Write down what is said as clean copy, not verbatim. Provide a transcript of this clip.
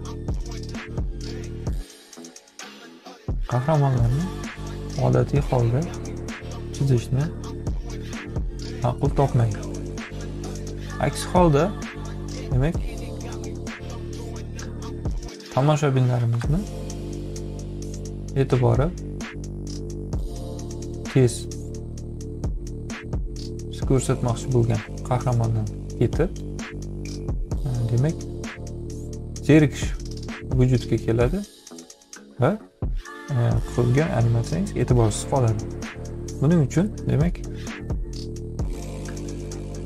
Qahramonlarni odatiy holda chizishni ma'qul topmang. Aks holda, demak, tomoshabinlarimizni e'tibori tez ko'rsatmoqchi bo'lgan qahramondan ketib, demak, zerikish vujudga keladi va qilgan animatsiyangiz e'tiborsiz qoladi. Buning uchun, demak,